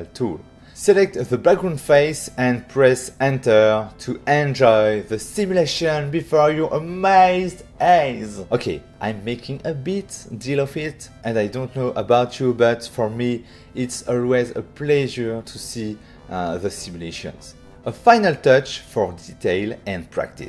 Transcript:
tool. Select the background face and press enter to enjoy the simulation before your amazed eyes. Okay, I'm making a bit deal of it, and I don't know about you, but for me it's always a pleasure to see the simulations. A final touch for detail and practice.